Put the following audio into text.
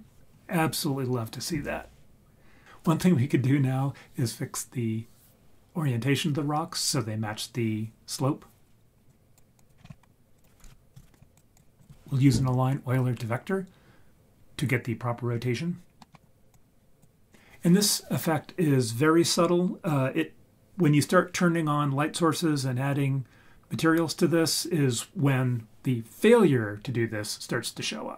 Absolutely love to see that. One thing we could do now is fix the orientation of the rocks so they match the slope. We'll use an align Euler to vector to get the proper rotation. And this effect is very subtle. When you start turning on light sources and adding materials to this is when the failure to do this starts to show up.